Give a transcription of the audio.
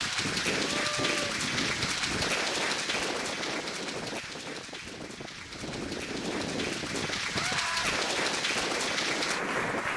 (no speech)